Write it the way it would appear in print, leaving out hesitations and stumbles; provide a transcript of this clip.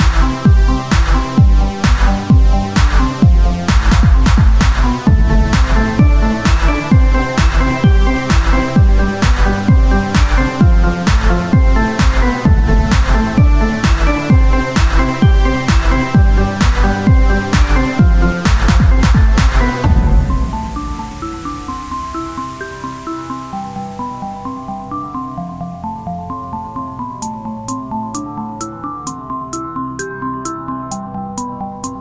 (no speech)